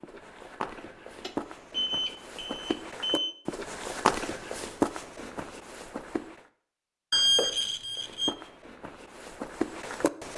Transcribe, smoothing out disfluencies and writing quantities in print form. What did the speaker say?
(no speech)